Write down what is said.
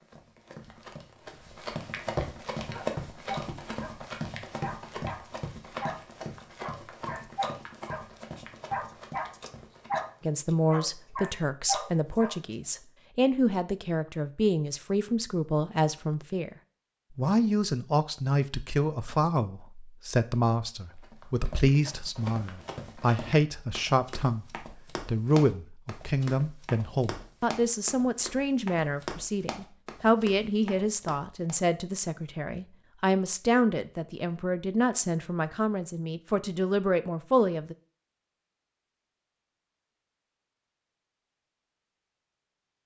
against the Moors, the Turks, and the Portuguese, and who had the character of being as free from scruple as from fear. "Why use an ox knife to kill a fowl?" said the master, with a pleased smile. "I hate a sharp tongue, the ruin of kingdom and home." Thought this a somewhat strange manner of proceeding. Howbeit he hid his thought, and said to the secretary, "I am astounded that the emperor did not send for my comrades and me for to deliberate more fully of the